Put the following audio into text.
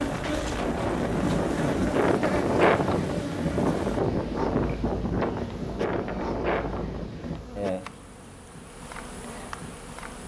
(no speech)